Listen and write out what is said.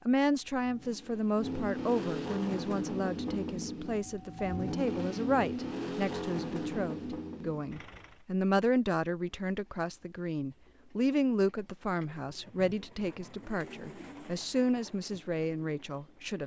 A man's triumph is for the most part over when he is once allowed to take his place at the family table as a right, next to his betrothed. Going. And the mother and daughter returned across the green, leaving Luke at the farmhouse ready to take his departure as soon as Mrs. Ray and Rachel should have